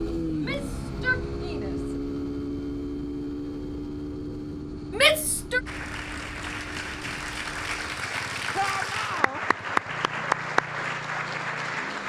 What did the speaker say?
Mr. Penis. Mr.